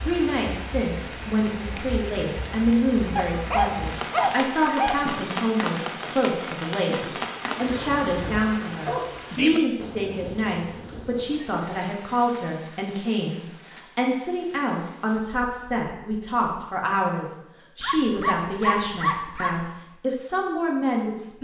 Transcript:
3 nights since, when it was pretty late, and the moon very sparkling, I saw her passing homewards close to the lake, and shouted down to her, meaning to say good night, but she thought that I had called her, and came. And sitting out on the top step, we talked for hours, she without the yashmak, if some more men would speak